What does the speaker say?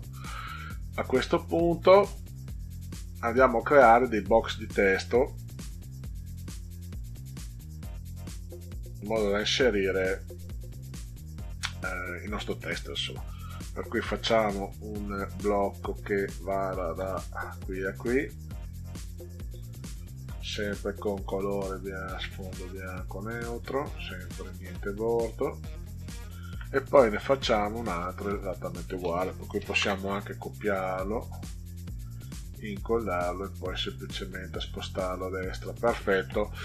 A questo punto andiamo a creare dei box di testo in modo da inserire il nostro testo, insomma. Per cui facciamo un blocco che vada da qui a qui, sempre con colore bianco, sfondo bianco neutro, sempre niente bordo, e poi ne facciamo un altro esattamente uguale, per cui possiamo anche copiarlo, incollarlo e poi semplicemente spostarlo a destra. Perfetto.